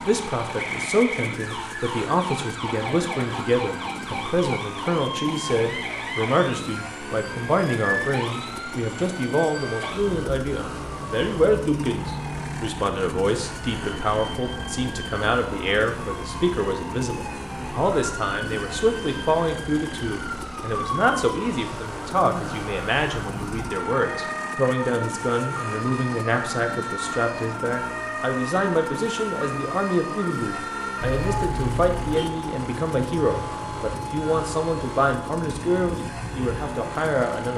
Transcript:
This prospect was so tempting that the officers began whispering together, and presently Colonel Cheese said, "Your Majesty, by combining our brains, we have just evolved the most brilliant idea." "Very well, Dukins," responded a voice, deep and powerful, that seemed to come out of the air, for the speaker was invisible. All this time they were swiftly falling through the tube, and it was not so easy for them to talk as you may imagine when you read their words. Throwing down his gun and removing the knapsack which was strapped to his back, "I resigned my position as the army of Urubu. I enlisted to fight the enemy and become a hero. But if you want someone to buy an armless girl, you would have to hire another